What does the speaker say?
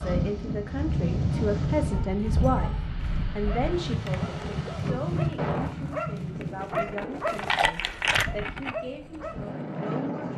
into the country to a peasant and his wife, and then she told the king so many interesting things about the young prince that he gave himself no more